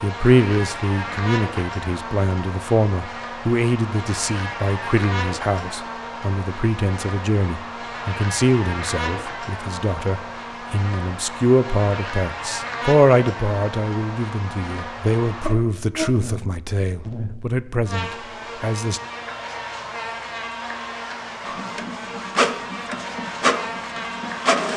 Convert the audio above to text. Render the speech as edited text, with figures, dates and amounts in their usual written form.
He had previously communicated his plan to the former, who aided the deceit by quitting his house under the pretense of a journey, and concealed himself, with his daughter, in an obscure part of Paris. Before I depart, I will give them to you. They will prove the truth of my tale, but at present, as this